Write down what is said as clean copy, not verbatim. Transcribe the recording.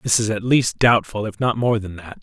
This is at least doubtful, if not more than that.